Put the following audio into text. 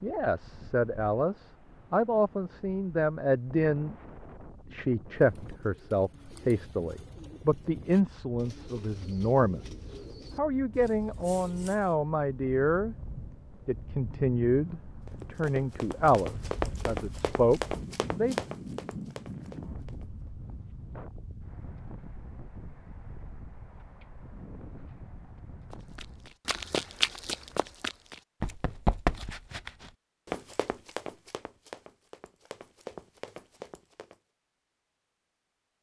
"Yes," said Alice. "I've often seen them at She checked herself hastily. But the insolence of his Normans. "How are you getting on now, my dear?" it continued, turning to Alice as it spoke.